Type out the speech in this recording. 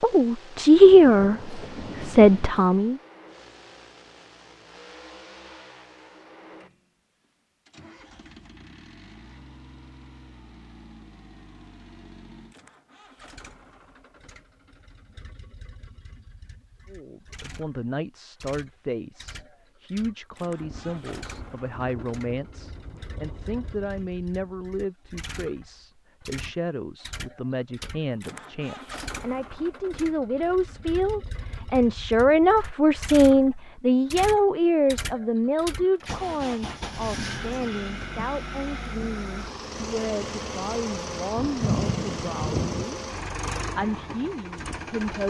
"Oh dear," said Tommy. On the night starred face, huge cloudy symbols of a high romance, and think that I may never live to trace their shadows with the magic hand of chance. And I peeped into the widow's field, and sure enough we're seeing the yellow ears of the mildewed corn all standing stout and clean, where the valley's long nose to growl, and he can tell